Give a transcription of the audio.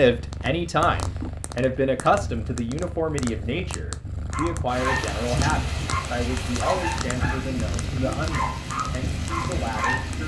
lived any time and have been accustomed to the uniformity of nature, we acquire a general habit by which we always transfer the known to the unknown, and choose the latter